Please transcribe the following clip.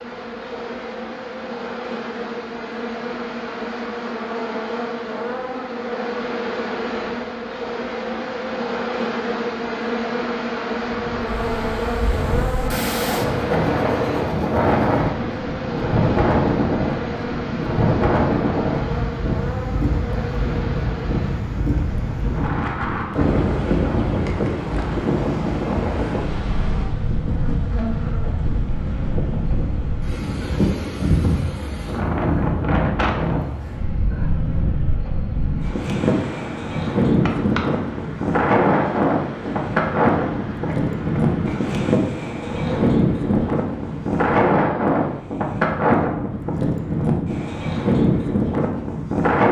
(no speech)